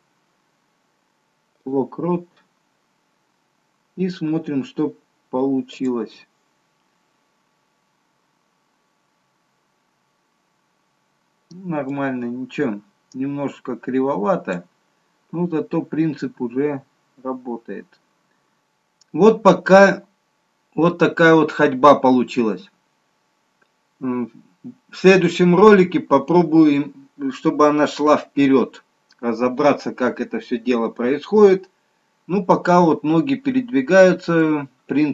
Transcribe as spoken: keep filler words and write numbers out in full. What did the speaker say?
локрот и смотрим, что получилось. Нормально, ничего, немножко кривовато, но зато принцип уже работает. Вот пока вот такая вот ходьба получилась. В следующем ролике попробуем, чтобы она шла вперед, разобраться, как это все дело происходит. Ну, пока вот ноги передвигаются, принцип